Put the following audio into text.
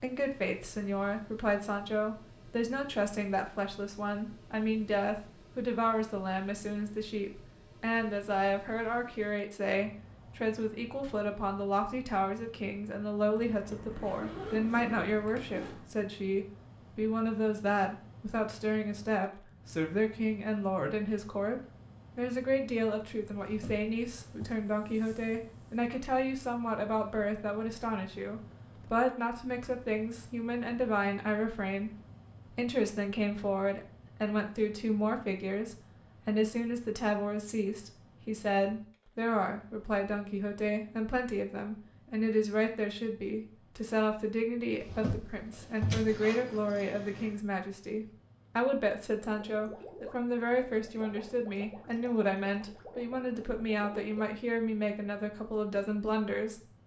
"In good faith, señor," replied Sancho, "there's no trusting that fleshless one, I mean Death, who devours the lamb as soon as the sheep, and, as I have heard our curate say, treads with equal foot upon the lofty towers of kings and the lowly huts of the poor." "Then might not your worship," said she, "be one of those that, without stirring a step, serve their king and lord in his court?" "There is a great deal of truth in what you say, niece," returned Don Quixote, "and I could tell you somewhat about birth that would astonish you; but, not to mix up things human and divine, I refrain." Interest then came forward and went through 2 more figures, and as soon as the tabors ceased, he said, "There are," replied Don Quixote, "and plenty of them, and it is right there should be, to set off the dignity of the prince, and for the greater glory of the king's majesty." "I would bet," said Sancho, "that from the very first you understood me, and knew what I meant, but you wanted to put me out that you might hear me make another couple of dozen blunders."